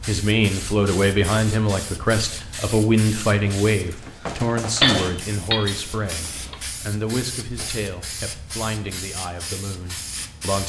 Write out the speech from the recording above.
His mane flowed away behind him like the crest of a wind-fighting wave, torn seaward in hoary spray, and the whisk of his tail kept blinding the eye of the moon.